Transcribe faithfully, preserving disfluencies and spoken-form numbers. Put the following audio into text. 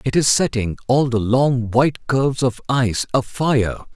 It is setting all the long white curves of ice afire.